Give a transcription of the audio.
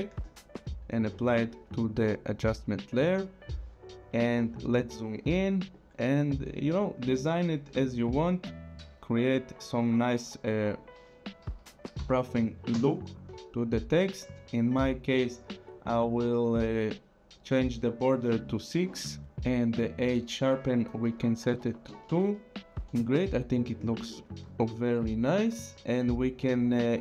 and apply it to the adjustment layer. And let's zoom in and design it as you want. Create some nice roughing look to the text. In my case, I will change the border to 6 and the edge sharpen we can set it to 2. Great, I think it looks very nice, and we can